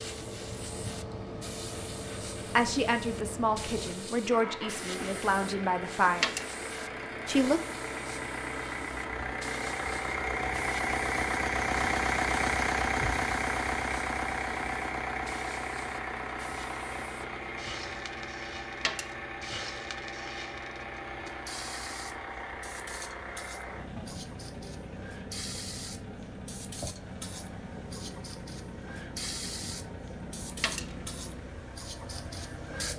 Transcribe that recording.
As she entered the small kitchen where George Eastman was lounging by the fire, she looked